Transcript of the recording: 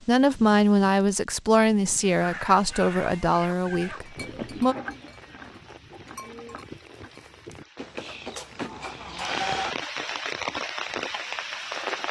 None of mine when I was exploring the Sierra cost over $1 a week.